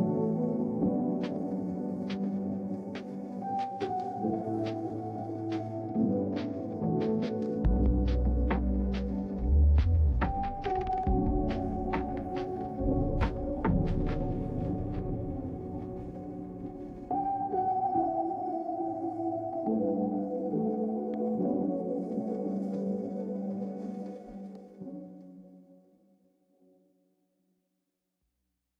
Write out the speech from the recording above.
(no speech)